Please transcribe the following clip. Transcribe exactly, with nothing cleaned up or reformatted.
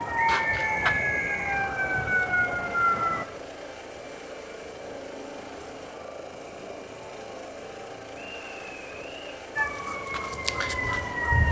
(no speech)